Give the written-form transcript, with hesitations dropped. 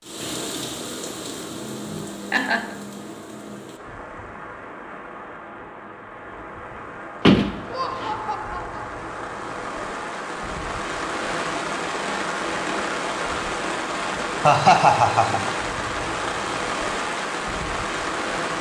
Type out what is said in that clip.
(no speech)